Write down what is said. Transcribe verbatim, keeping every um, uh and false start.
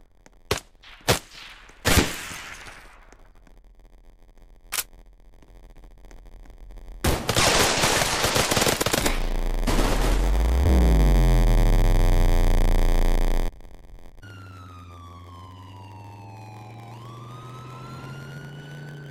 (no speech)